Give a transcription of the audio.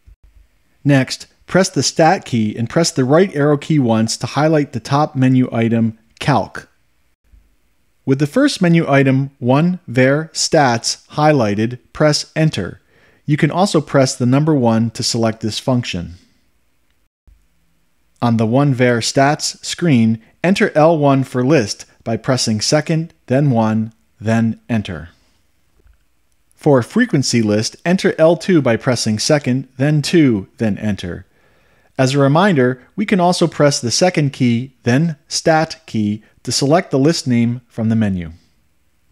Next, press the Stat key and press the right arrow key once to highlight the top menu item, Calc. With the first menu item, 1var stats, highlighted, press Enter. You can also press the number 1 to select this function. On the 1var stats screen, enter L1 for list by pressing second, then 1, then Enter. For frequency list, enter L2 by pressing second, then 2, then Enter. As a reminder, we can also press the second key, then Stat key, to select the list name from the menu.